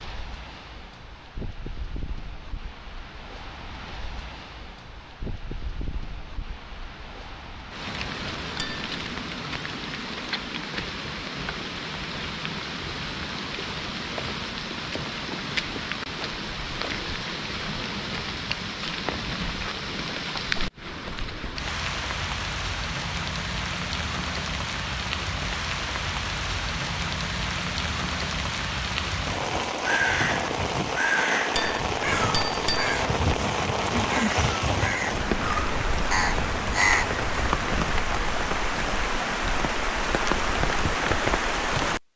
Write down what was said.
(no speech)